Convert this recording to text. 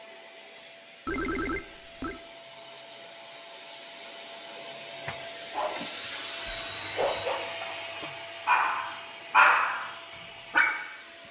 (no speech)